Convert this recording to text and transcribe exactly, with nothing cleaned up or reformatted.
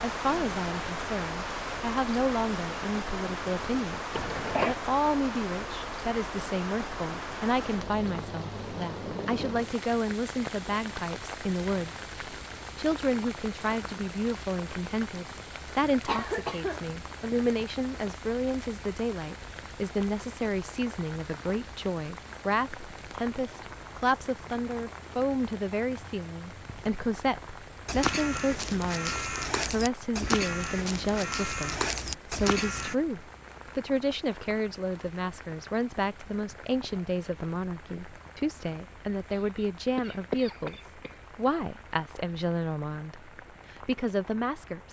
As far as I am concerned, I have no longer any political opinions. Let all me be rich, that is to say mirthful, and I confine myself to that. I should like to go and listen to bagpipes in the woods. Children who contrive to be beautiful and contented, that intoxicates me. Illumination as brilliant as the daylight is the necessary seasoning of a great joy. Wrath, tempest, claps of thunder, foam to the very ceiling, and Cosette, nestling close to Marius, caressed his ear with an angelic whisper. So it is true. The tradition of carriage loads of maskers runs back to the most ancient days of the monarchy. Tuesday, and that there would be a jam of vehicles. Why? asked M. Gillenormand. Because of the maskers.